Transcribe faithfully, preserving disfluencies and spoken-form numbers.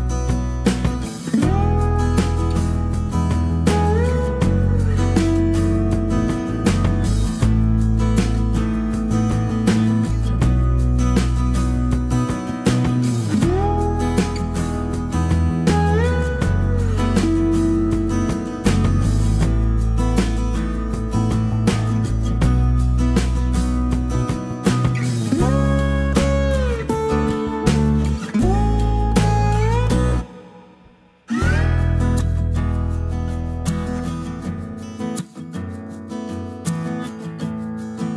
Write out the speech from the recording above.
(no speech)